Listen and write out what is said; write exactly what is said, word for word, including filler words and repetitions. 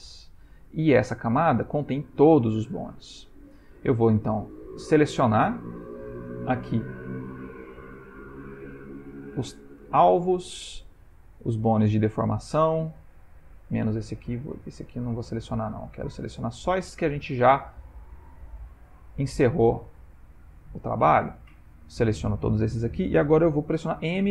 E essa camada contém todos os bônus. Eu vou então selecionar aqui os alvos, os bônus de deformação, menos esse aqui, esse aqui eu não vou selecionar não, quero selecionar só esses que a gente já encerrou o trabalho. Seleciono todos esses aqui e agora eu vou pressionar M